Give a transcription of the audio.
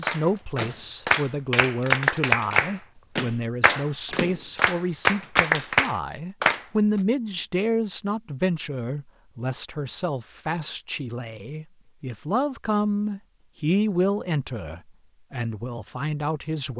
no place for the glowworm to lie, when there is no space for receipt of a fly, when the midge dares not venture, lest herself fast she lay, if love come, he will enter, and will find out his way.